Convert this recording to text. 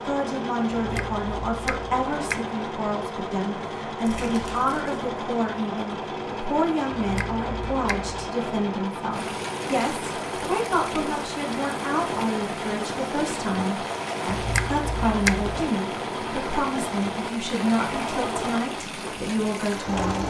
Devon, Georgia Cardinal are forever seeking quarrels with them, and for the honor of the poor even, poor young men are obliged to defend themselves. Yes, I thought perhaps you had worn out all your courage the first time. That's quite another thing. But promise me that you should not be killed tonight, that you will go tomorrow.